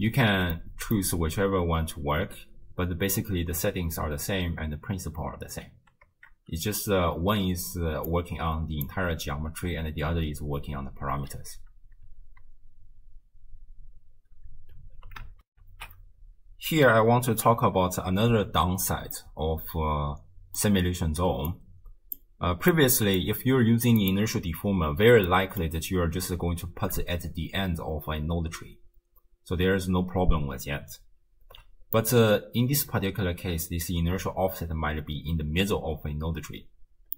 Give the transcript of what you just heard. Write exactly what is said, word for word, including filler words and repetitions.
You can choose whichever one to work, but basically the settings are the same and the principle are the same. It's just uh, one is uh, working on the entire geometry and the other is working on the parameters. Here I want to talk about another downside of uh, simulation zone. Uh, previously, if you're using inertial deformer, very likely that you are just going to put it at the end of a node tree. So there is no problem with that. But uh, in this particular case, this inertial offset might be in the middle of a node tree.